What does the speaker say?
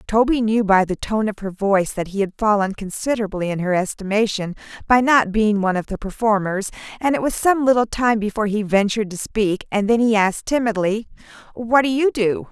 Toby knew by the tone of her voice that he had fallen considerably in her estimation by not being one of the performers, and it was some little time before he ventured to speak, and then he asked timidly, "What do you do?"